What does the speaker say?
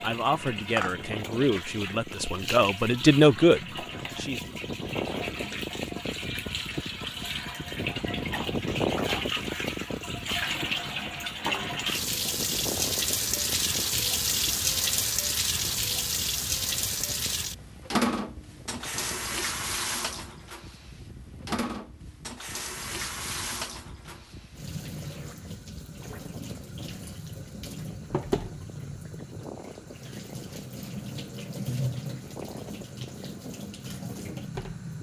I've offered to get her a kangaroo if she would let this one go, but it did no good.